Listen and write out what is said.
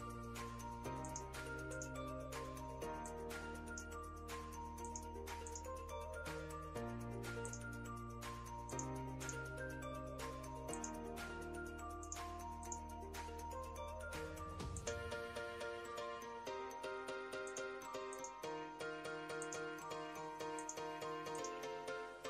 (no speech)